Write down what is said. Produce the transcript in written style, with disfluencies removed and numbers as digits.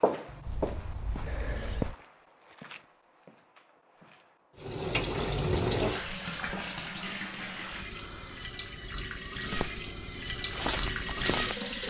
(no speech)